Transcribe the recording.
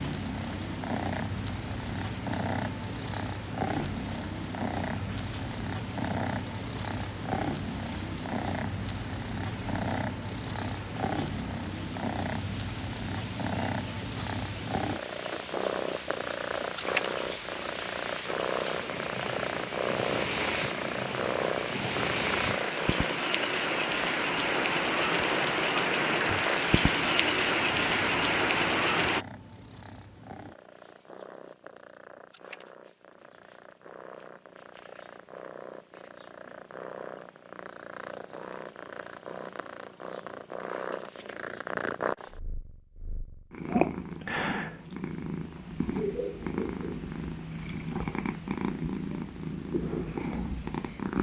(no speech)